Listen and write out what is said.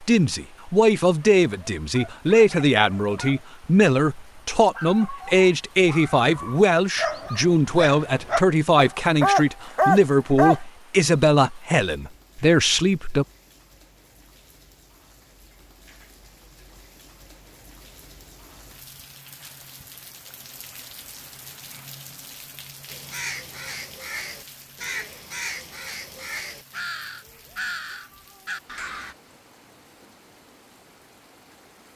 Dimsey, wife of David Dimsey, late of the Admiralty, Miller, Tottenham, aged 85, Welsh, June 12 at 35 Canning Street, Liverpool, Isabella Helen. Their sleep